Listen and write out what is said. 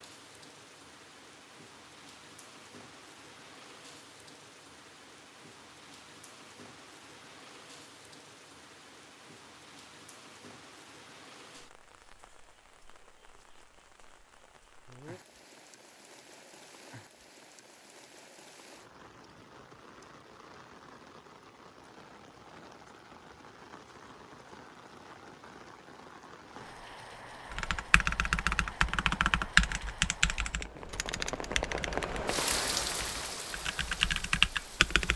(no speech)